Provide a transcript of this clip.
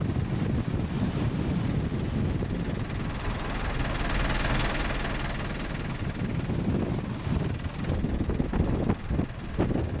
(no speech)